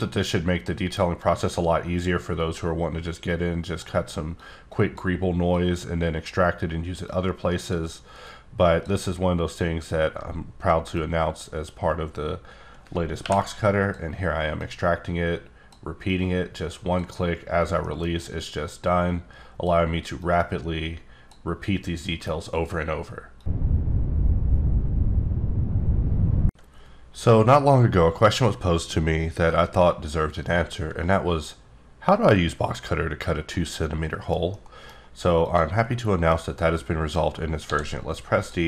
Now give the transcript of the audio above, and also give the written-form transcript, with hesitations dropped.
that this should make the detailing process a lot easier for those who are wanting to just get in, just cut some quick greeble noise and then extract it and use it other places. But this is one of those things that I'm proud to announce as part of the latest box cutter. And here I am extracting it, repeating it, just one click as I release, it's just done, allowing me to rapidly repeat these details over and over. So not long ago, a question was posed to me that I thought deserved an answer, and that was, how do I use box cutter to cut a 2 cm hole? So I'm happy to announce that that has been resolved in this version. Let's press D.